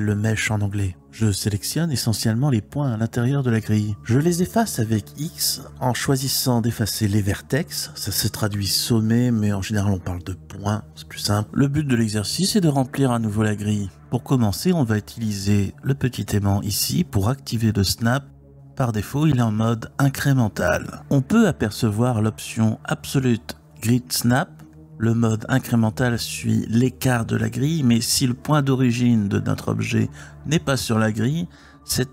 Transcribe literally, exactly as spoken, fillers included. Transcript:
le mesh en anglais. Je sélectionne essentiellement les points à l'intérieur de la grille. Je les efface avec X en choisissant d'effacer les vertex. Ça se traduit sommet, mais en général on parle de points, c'est plus simple. Le but de l'exercice est de remplir à nouveau la grille. Pour commencer, on va utiliser le petit aimant ici pour activer le snap. Par défaut, il est en mode incrémental. On peut apercevoir l'option Absolute Grid Snap. Le mode incrémental suit l'écart de la grille, mais si le point d'origine de notre objet n'est pas sur la grille, cette